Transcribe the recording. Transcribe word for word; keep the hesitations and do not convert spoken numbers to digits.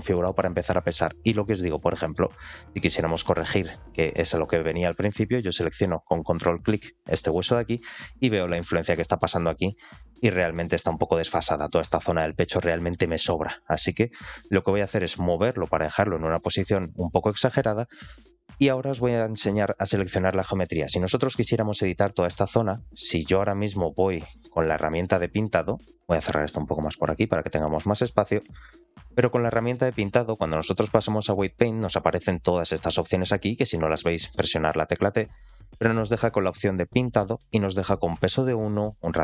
configurado para empezar a pesar. Y lo que os digo, por ejemplo, si quisiéramos corregir, que es a lo que venía al principio, yo selecciono con control clic este hueso de aquí y veo la influencia que está pasando aquí y realmente está un poco desfasada. Toda esta zona del pecho realmente me sobra. Así que lo que voy a hacer es moverlo para dejarlo en una posición un poco exagerada. Y ahora os voy a enseñar a seleccionar la geometría. Si nosotros quisiéramos editar toda esta zona, si yo ahora mismo voy con la herramienta de pintado, voy a cerrar esto un poco más por aquí para que tengamos más espacio, pero con la herramienta de pintado, cuando nosotros pasamos a Weight Paint, nos aparecen todas estas opciones aquí, que si no las veis, presionar la tecla T, pero nos deja con la opción de pintado y nos deja con peso de uno, un